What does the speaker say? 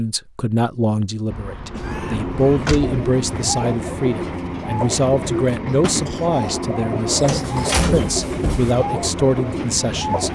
could not long deliberate. They boldly embraced the side of freedom and resolved to grant no supplies to their necessitous prince without extorting concessions